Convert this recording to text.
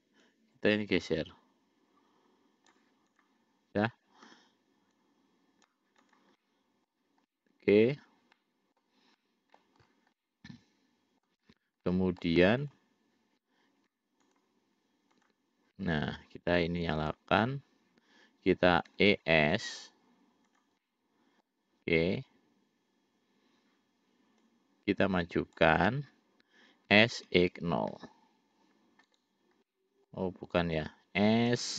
Kita ini geser. Ya. Oke. Kemudian nah, kita ini nyalakan, kita ES. Oke. Kita majukan SX0. Oh, bukan ya. S